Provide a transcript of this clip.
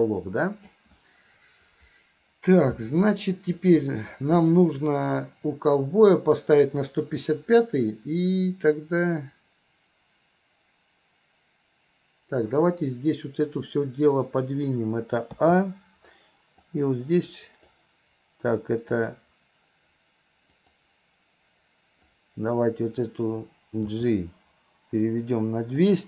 да? Так, значит, теперь нам нужно у ковбоя поставить на 155 и тогда... Так, давайте здесь вот это все дело подвинем. Это А. И вот здесь... Так, это... Давайте вот эту G переведем на 200.